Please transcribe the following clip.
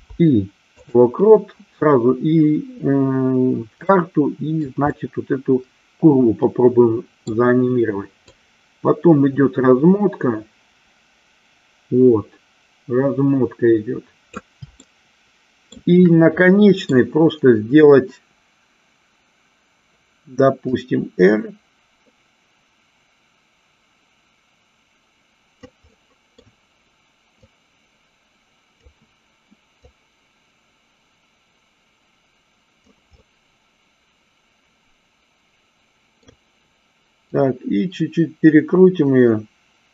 и лакрот сразу, и карту, и значит вот эту курву попробуем заанимировать. Потом идет размотка. Вот, размотка идет. И наконечный просто сделать, допустим, R. Так, и чуть-чуть перекрутим ее.